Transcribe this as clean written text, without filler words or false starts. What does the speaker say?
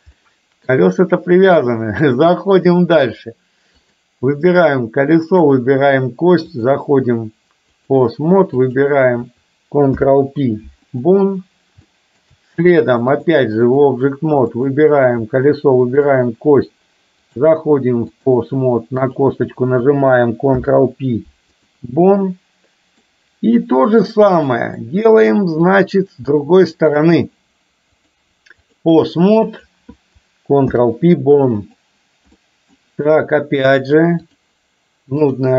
Колеса-то привязаны. Заходим дальше. Выбираем колесо, выбираем кость, заходим по СМОД, выбираем Ctrl-P, Bone. Следом опять же в Object Mode выбираем колесо, выбираем кость, заходим по СМОД, на косточку нажимаем Ctrl-P, Bone. И то же самое делаем, значит, с другой стороны. По СМОД, Ctrl-P, Bone. Так, опять же, нужно